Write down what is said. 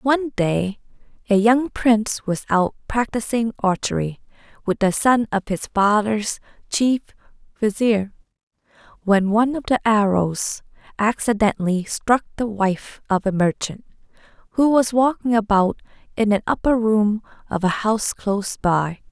One day, a young prince was out practicing archery with the son of his father's chief vizier, when one of the arrows accidentally struck the wife of a merchant, who was walking about in an upper room of a house close by.